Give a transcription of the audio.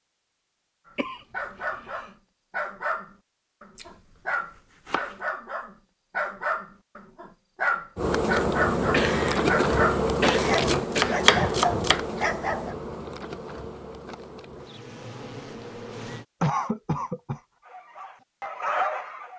(no speech)